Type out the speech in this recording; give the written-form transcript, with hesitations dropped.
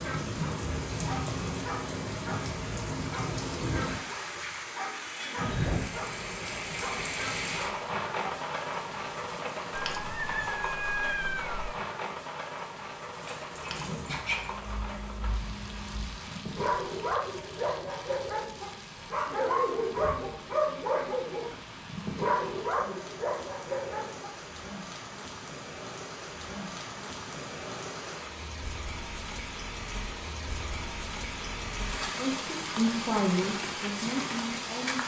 Inside it,